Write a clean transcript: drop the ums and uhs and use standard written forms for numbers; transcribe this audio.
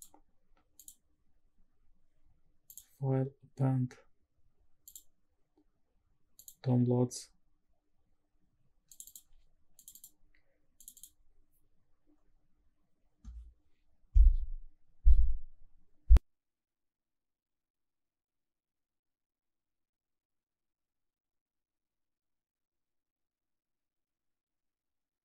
file append downloads.